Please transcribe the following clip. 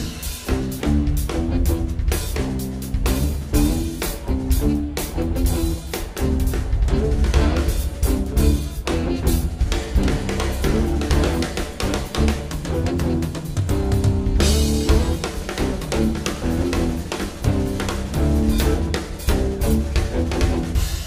(no speech)